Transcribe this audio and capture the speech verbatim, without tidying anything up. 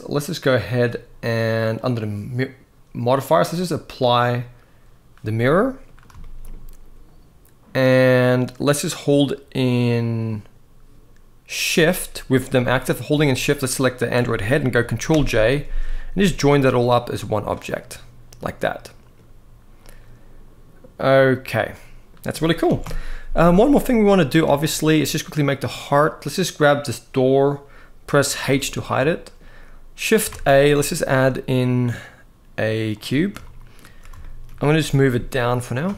Let's just go ahead and under the modifiers, let's just apply the mirror. And let's just hold in Shift with them active. Holding in Shift, let's select the Android head and go Control J and just join that all up as one object like that. Okay, that's really cool. Um, one more thing we want to do obviously is just quickly make the heart. Let's just grab this door, press H to hide it. Shift A, let's just add in a cube. I'm going to just move it down for now.